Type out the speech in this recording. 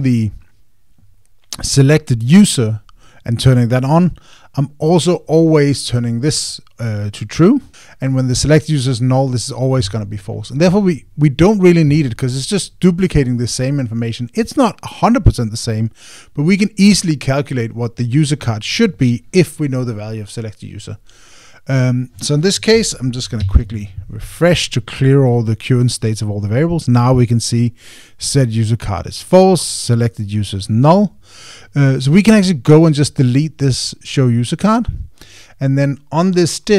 the selected user and turning that on, I'm also always turning this to true. And when the select user is null, this is always going to be false. And therefore we don't really need it because it's just duplicating the same information. It's not 100% the same, but we can easily calculate what the user card should be if we know the value of selected user. So in this case, I'm just going to quickly refresh to clear all the current states of all the variables. Now we can see set user card is false, selected user is null. So we can actually go and just delete this show user card. And then on this div,